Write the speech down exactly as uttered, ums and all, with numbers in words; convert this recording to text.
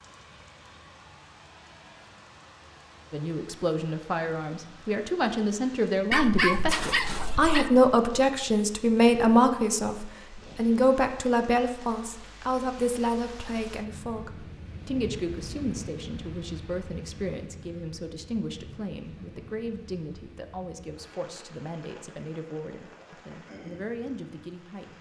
A new explosion of firearms. We are too much in the center of their line to be effective. I have no objections to be made a mockery of, and go back to La Belle France, out of this land of plague and fog. Chingachgook assumed the station to which his birth and experience gave him so distinguished a claim, with the grave dignity that always gives force to the mandates of a native warden. Then, on the very edge of the giddy height,